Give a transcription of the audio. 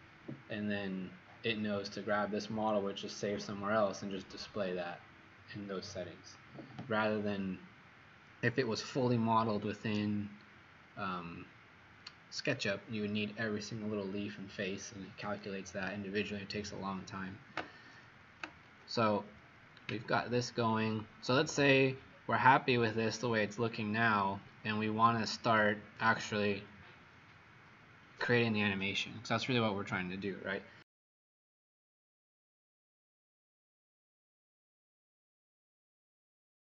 and then it knows to grab this model which is saved somewhere else and just display that in those settings, rather than if it was fully modeled within SketchUp, you would need every single little leaf and face, and it calculates that individually. It takes a long time. So we've got this going. So let's say we're happy with this the way it's looking now, and we want to start actually creating the animation, because that's really what we're trying to do, right?